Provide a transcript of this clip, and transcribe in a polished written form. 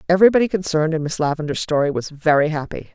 Everybody concerned in Miss Lavender's story was very happy.